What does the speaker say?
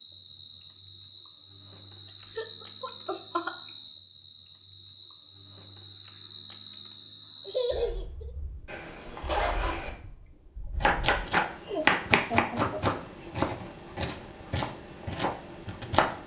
What the fuck?